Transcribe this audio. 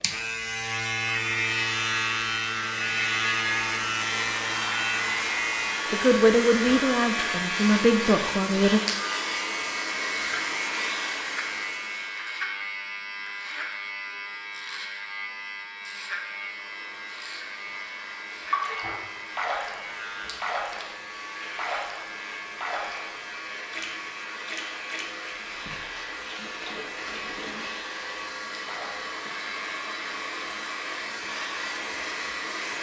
The good widow would read aloud to them from a big book while the little...